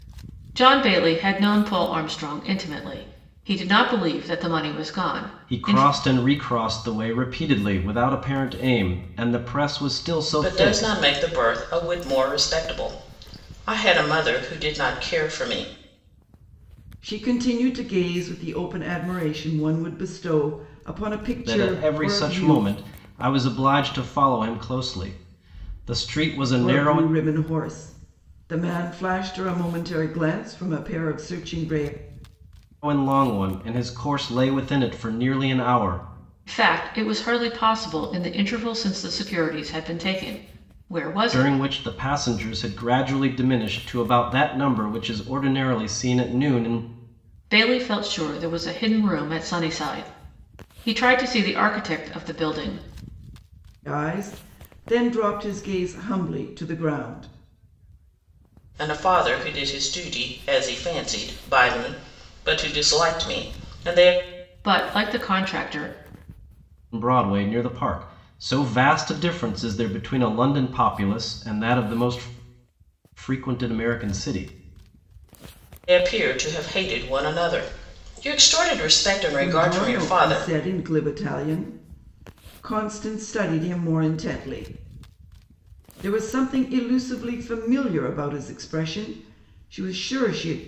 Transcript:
John Bailey had known Paul Armstrong intimately. He did not believe that the money was gone. He crossed and recrossed the way repeatedly without apparent aim, and the press was still so thick. But does not make the birth a whit more respectable. I had a mother who did not care for me. She continued to gaze with the open admiration one would bestow upon a picture. That at every such moment I was obliged to follow him closely. The street was a narrow ribbon horse. The man flashed her a momentary glance from a pair of searching gray and long one, and his course lay within it for nearly an hour. In fact, it was hardly possible in the interval since the securities had been taken. Where was it? During which the passengers had gradually diminished to about that number which is ordinarily seen at noon in... Bailey felt sure there was a hidden room at Sunnyside. He tried to see the architect of the building. Then dropped his gaze humbly to the ground. And a father who did his duty, as he fancied, by me, but who disliked me, and they... But, like the contractor... Broadway, near the park, so vast a difference is there between a London populace and that of the most frequented American city. They appear to have hated one another. You extorted respect and regard from your father, he said in glib Italian. Constance studied him more intently. There was something elusively familiar about his expression. She was sure she had